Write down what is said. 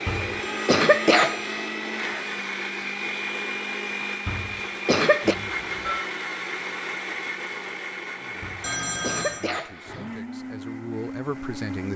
Two subjects, as a rule, ever presenting